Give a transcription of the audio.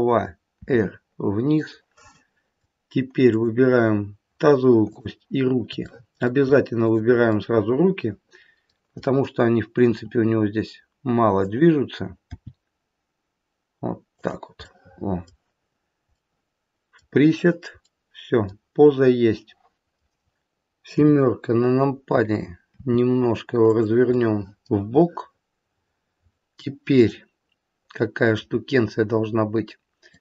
R вниз. Теперь выбираем тазовую кость и руки. Обязательно выбираем сразу руки, потому что они, в принципе, у него здесь мало движутся. Вот так вот. О. Пресет. Все, поза есть. Семерка на нампаде. Немножко его развернем в бок. Теперь какая штукенция должна быть.